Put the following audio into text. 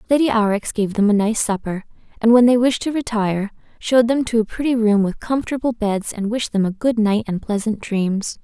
Lady Aurex gave them a nice supper, and when they wished to retire, showed them to a pretty room with comfortable beds and wished them a good night and pleasant dreams.